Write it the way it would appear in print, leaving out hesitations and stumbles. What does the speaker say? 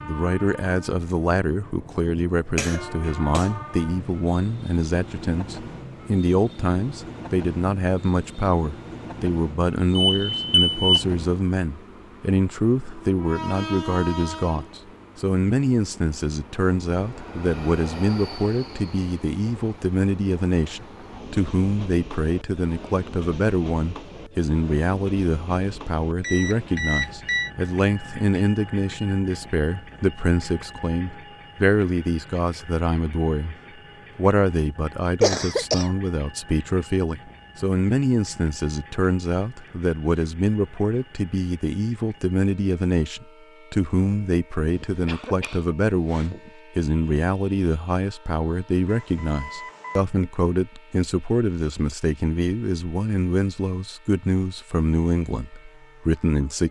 The writer adds of the latter, who clearly represents to his mind the evil one and his adjutants. In the old times, they did not have much power. They were but annoyers and opposers of men, and in truth they were not regarded as gods. So in many instances it turns out that what has been reported to be the evil divinity of a nation, to whom they pray to the neglect of a better one, is in reality the highest power they recognize. At length, in indignation and despair, the prince exclaimed, "Verily these gods that I am adoring, what are they but idols of stone without speech or feeling?" So in many instances it turns out that what has been reported to be the evil divinity of a nation, to whom they pray to the neglect of a better one, is in reality the highest power they recognize. Often quoted in support of this mistaken view is one in Winslow's Good News from New England, written in